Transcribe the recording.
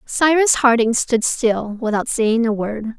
Cyrus Harding stood still without saying a word.